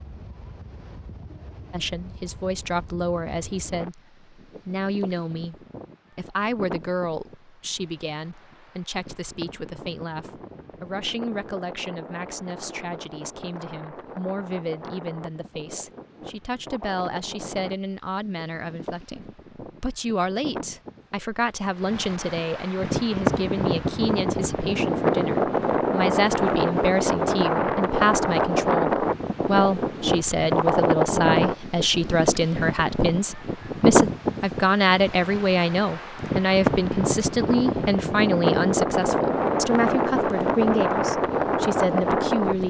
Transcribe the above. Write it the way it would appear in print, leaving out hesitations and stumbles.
His voice dropped lower as he said, "Now you know me. If I were the girl," she began, and checked the speech with a faint laugh. A rushing recollection of Max Neff's tragedies came to him, more vivid even than the face. She touched a bell as she said in an odd manner of inflecting, "But you are late. I forgot to have luncheon today, and your tea has given me a keen anticipation for dinner. My zest would be embarrassing to you, and past my control." "Well," she said with a little sigh, as she thrust in her hat pins, "Miss, I've gone at it every way I know, and I have been consistently and finally unsuccessful." "Mr. Matthew Cuthbert of Green Gables," she said in a peculiarly